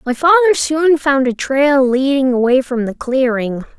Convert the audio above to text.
My father soon found a trail leading away from the clearing.